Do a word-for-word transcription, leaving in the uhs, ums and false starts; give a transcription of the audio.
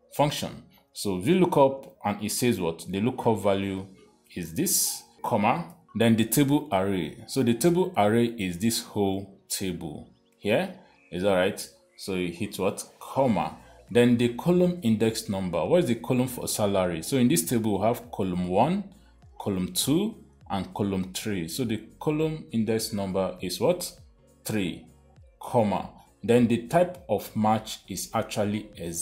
function. So VLOOKUP, and it says what? The lookup value is this, comma, then the table array. So the table array is this whole table here. Is that right? So you hit what? Comma. Then the column index number. What is the column for salary? So in this table, we have column one, column two, and column three. So the column index number is what? three, comma. Then the type of match is actually